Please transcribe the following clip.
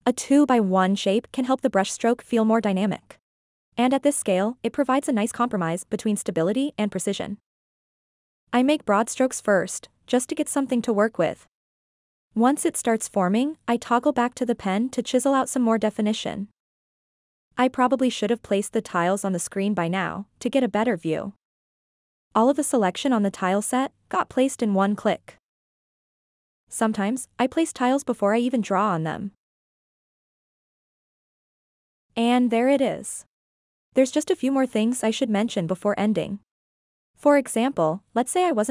A 2x1 shape can help the brushstroke feel more dynamic. And at this scale, it provides a nice compromise between stability and precision. I make broad strokes first, just to get something to work with. Once it starts forming, I toggle back to the pen to chisel out some more definition. I probably should have placed the tiles on the screen by now, to get a better view. All of the selection on the tile set got placed in one click. Sometimes, I place tiles before I even draw on them. And there it is. There's just a few more things I should mention before ending. For example, let's say I wasn't